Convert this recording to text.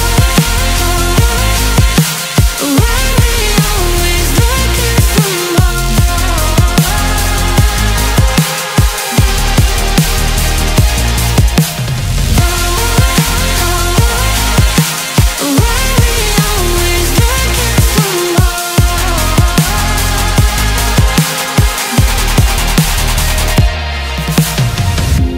(no speech)